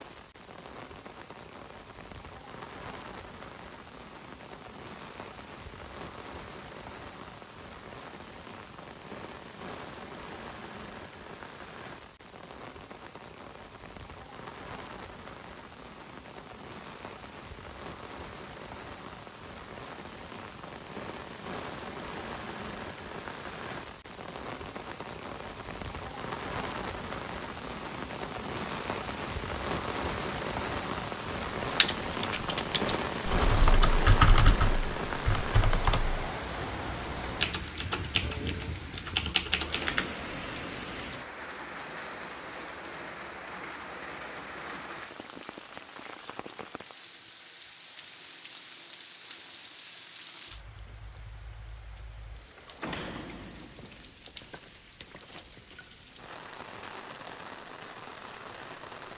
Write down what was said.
(no speech)